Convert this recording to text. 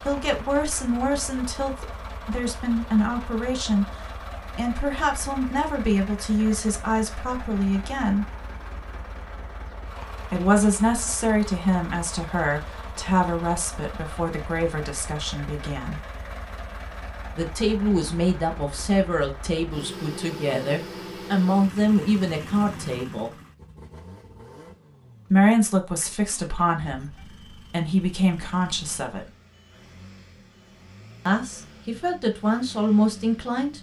He'll get worse and worse until there's been an operation, and perhaps he'll never be able to use his eyes properly again." It was as necessary to him as to her to have a respite before the graver discussion began. The table was made up of several tables put together, among them even a card table. Marian's look was fixed upon him, and he became conscious of it. As he felt at once almost inclined